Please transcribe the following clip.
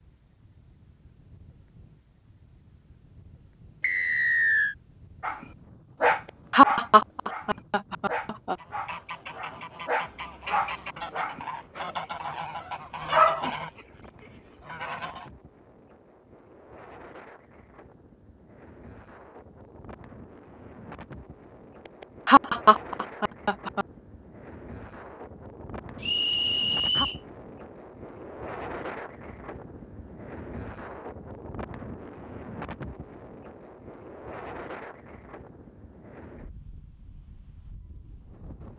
(no speech)